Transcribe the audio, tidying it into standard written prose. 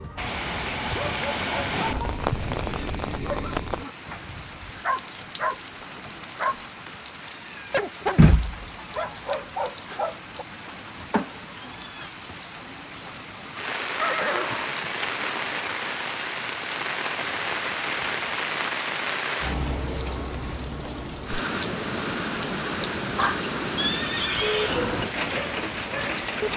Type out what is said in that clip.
(no speech)